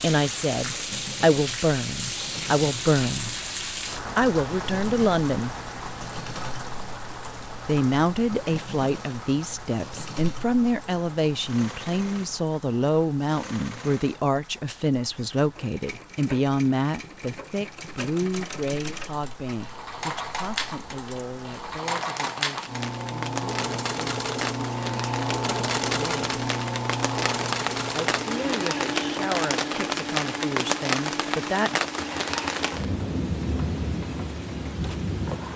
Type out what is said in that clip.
And I said, I will burn, I will burn, I will return to London." They mounted a flight of these steps, and from their elevation plainly saw the low mountain where the Arch of Phinis was located, and beyond that the thick blue-grey fog bank which constantly roll like billows of the ocean. I flew with a shower of kicks upon the foolish thing, but that